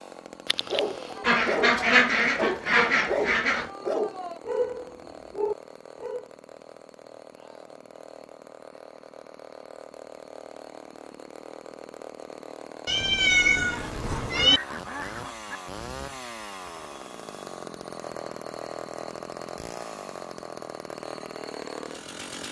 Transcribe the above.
(no speech)